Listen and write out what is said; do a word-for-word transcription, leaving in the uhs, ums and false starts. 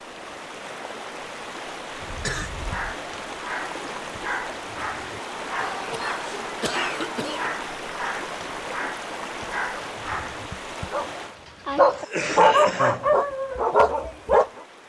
(no speech)